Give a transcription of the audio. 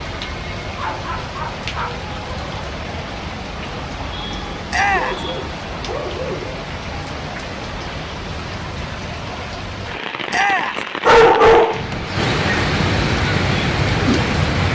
(no speech)